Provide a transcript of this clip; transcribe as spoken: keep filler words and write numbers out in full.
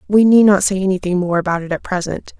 We need not say anything more about it at present.